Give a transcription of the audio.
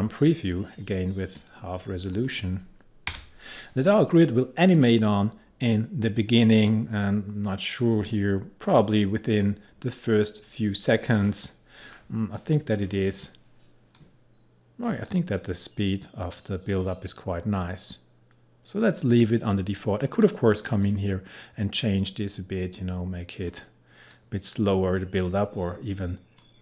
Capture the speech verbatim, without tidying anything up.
preview again with half resolution. The dark grid will animate on in the beginning, and I'm not sure here, probably within the first few seconds. I think that it is. I think that the speed of the build-up is quite nice. So let's leave it on the default. I could of course come in here and change this a bit, you know, make it a bit slower to build up, or even